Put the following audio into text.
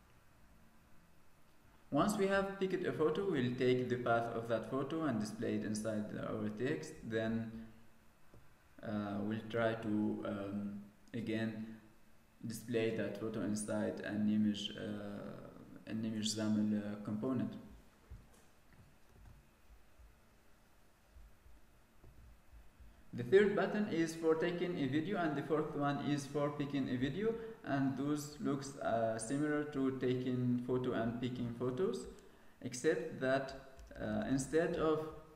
Once we have picked a photo, we'll take the path of that photo and display it inside our text. Then we'll try to again display that photo inside an image XAML component. The third button is for taking a video, and the fourth one is for picking a video, and those looks similar to taking photo and picking photos, except that instead of